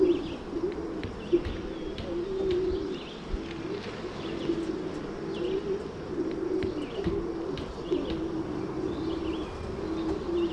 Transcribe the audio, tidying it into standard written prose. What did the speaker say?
(no speech)